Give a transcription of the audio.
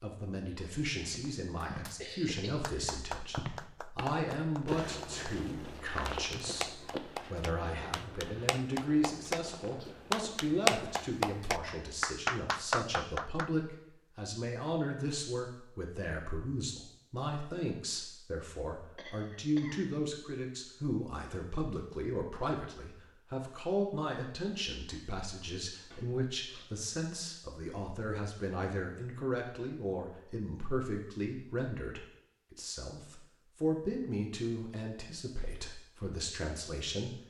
of the many deficiencies in my execution of this intention. I am but too conscious. Whether I have been in any degree successful must be left to the impartial decision of such of the public as may honor this work with their perusal. My thanks, therefore, are due to those critics who, either publicly or privately, have called my attention to passages in which the sense of the author has been either incorrectly or imperfectly rendered. Itself forbid me to anticipate for this translation